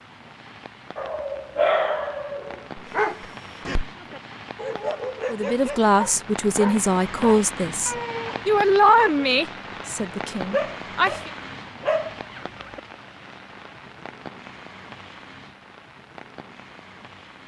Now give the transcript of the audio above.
For the bit of glass which was in his eye caused this. "You alarm me," said the king.